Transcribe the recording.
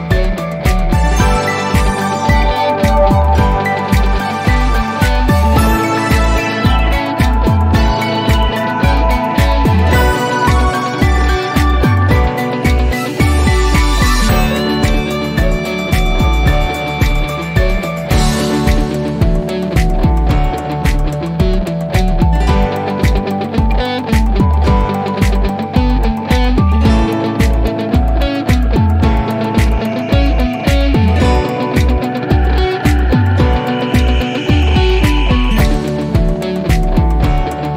(no speech)